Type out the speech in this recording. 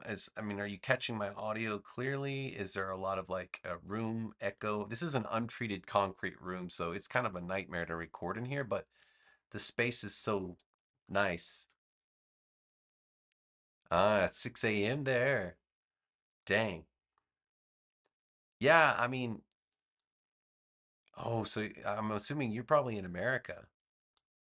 Are you catching my audio clearly? Is there a lot of like room echo? This is an untreated concrete room, so it's kind of a nightmare to record in here, but the space is so nice. It's 6 a.m. there. Dang. Yeah, oh, so I'm assuming you're probably in America.